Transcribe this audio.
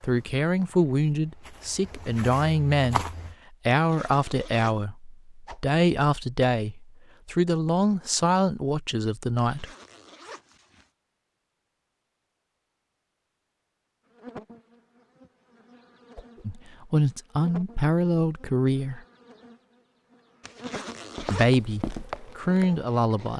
through caring for wounded, sick and dying men, hour after hour, day after day, through the long silent watches of the night. On its unparalleled career, Baby crooned a lullaby.